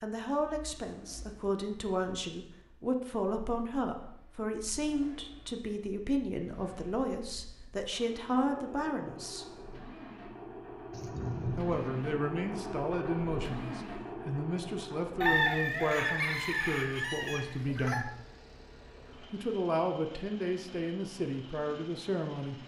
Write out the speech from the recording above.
and the whole expense, according to Anjou, would fall upon her, for it seemed to be the opinion of the lawyers that she had hired the Baroness. However, they remained stolid and motionless, and the mistress left the room to inquire from her superiors what was to be done, which would allow of a 10-day stay in the city prior to the ceremony,